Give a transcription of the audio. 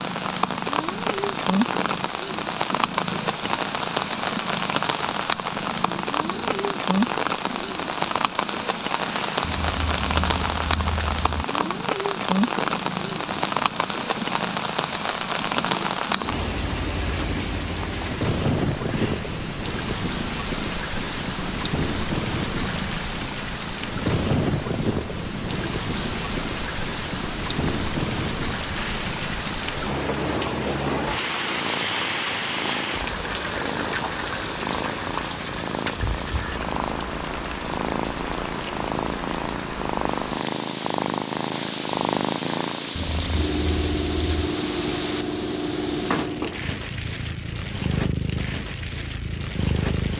(no speech)